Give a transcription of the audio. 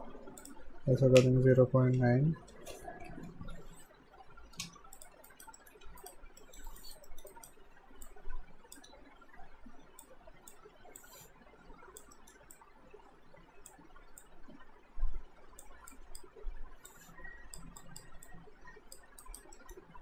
ऐसा कर देंगे 0.9।